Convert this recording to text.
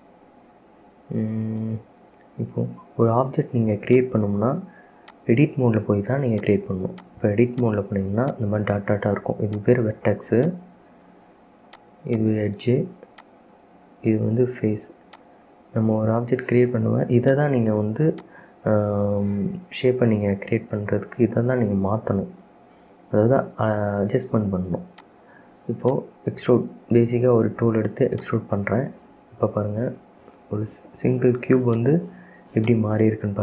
இப்போது ஒரு ஆப்ஜெக்ட் நீங்கள் க்ரியேட் பண்ணோம்னா எடிட் மோடில் போய் தான் நீங்கள் க்ரியேட் பண்ணணும். இப்போ எடிட் மோடில் போனீங்கன்னா இந்த மாதிரி டாட்டாக இருக்கும். இது பேர் வெர்டெக்ஸு, இது எட்ஜு, இது வந்து ஃபேஸ். நம்ம ஒரு ஆப்ஜெக்ட் க்ரியேட் பண்ணுவேன், இதை தான் நீங்கள் வந்து ஷேப்பை நீங்கள் க்ரியேட் பண்ணுறதுக்கு இதை தான் நீங்கள் மாற்றணும், அதாவது அட்ஜஸ்ட்மெண்ட் பண்ணணும். இப்போது எக்ஸ்ட்ரூட் பேசிக்காக ஒரு டூல் எடுத்து எக்ஸ்ட்ரூட் பண்ணுறேன். இப்போ பாருங்கள், ஒரு சிங்கிள் க்யூப் வந்து எப்படி மாறி இருக்குன்னு